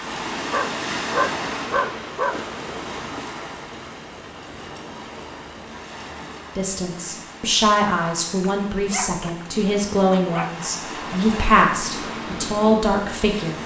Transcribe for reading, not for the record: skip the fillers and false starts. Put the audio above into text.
Distance. Shy eyes for one brief second to his glowing ones, and he passed, a tall, dark figure,